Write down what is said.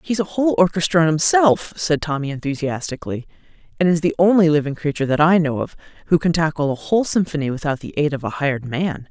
"He's a whole orchestra himself," said Tommy enthusiastically, "and is the only living creature that I know of who can tackle a whole symphony without the aid of a hired man."